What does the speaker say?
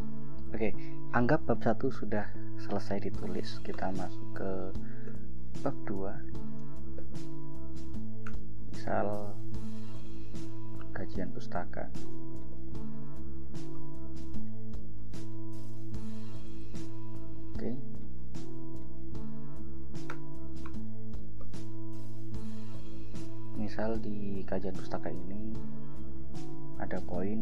Oke, anggap bab 1 sudah selesai ditulis. Kita masuk ke bab 2. Misal kajian pustaka. Oke. Misal di kajian pustaka ini ada poin